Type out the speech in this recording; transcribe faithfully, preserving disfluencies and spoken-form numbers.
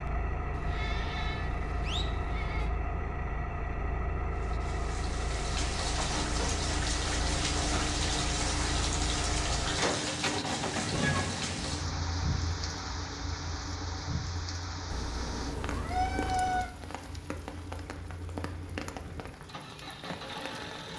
(no speech)